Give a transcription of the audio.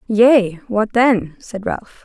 "Yea, what then?" said Ralph.